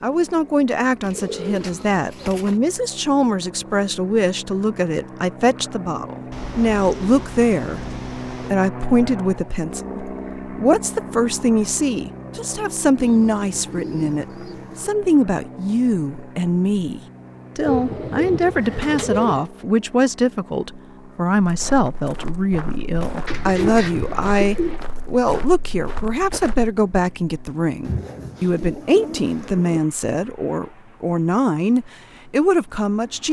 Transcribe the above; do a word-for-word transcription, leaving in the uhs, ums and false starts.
I was not going to act on such a hint as that, but when Missus Chalmers expressed a wish to look at it, I fetched the bottle. "Now, look there," and I pointed with a pencil. "What's the first thing you see? Just have something nice written in it. Something about you and me." Still, I endeavored to pass it off, which was difficult, for I myself felt really ill. "I love you. I... Well, look here, perhaps I'd better go back and get the ring. You had been eighteen, the man said, or, or nine. It would have come much cheaper.